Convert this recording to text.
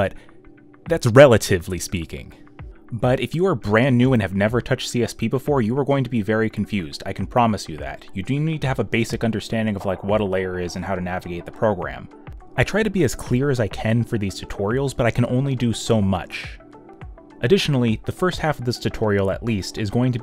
but that's relatively speaking. But if you are brand new and have never touched CSP before, you are going to be very confused, I can promise you that. You do need to have a basic understanding of like what a layer is and how to navigate the program. I try to be as clear as I can for these tutorials, but I can only do so much. Additionally, the first half of this tutorial at least is going to